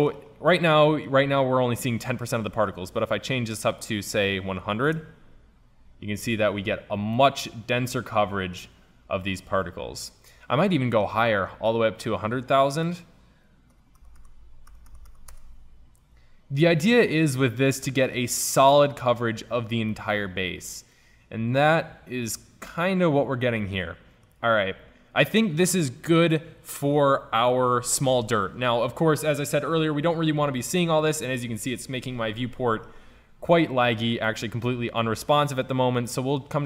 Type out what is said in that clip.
right now we're only seeing 10% of the particles, but if I change this up to say 100, you can see that we get a much denser coverage of these particles. I might even go higher, all the way up to 100,000. The idea is with this to get a solid coverage of the entire base. And that is kind of what we're getting here. All right, I think this is good for our small dirt. Now, of course, as I said earlier, we don't really want to be seeing all this. And as you can see, it's making my viewport quite laggy, actually completely unresponsive at the moment. So we'll come